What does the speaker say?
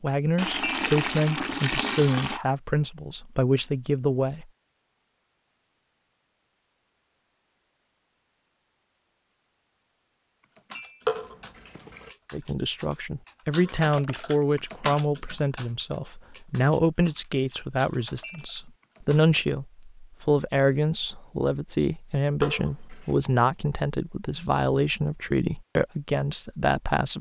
Wagoners, coachmen, and postilions have principles by which they give the way. Making destruction. Every town before which Cromwell presented himself now opened its gates without resistance. The nuncio, full of arrogance, levity, and ambition, was not contented with this violation of treaty against that passive